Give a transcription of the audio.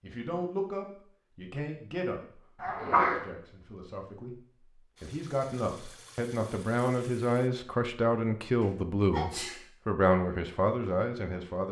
If you don't look up, you can't get up. Jackson, philosophically. And he's gotten up. Had not the brown of his eyes crushed out and killed the blue. For brown were his father's eyes, and his father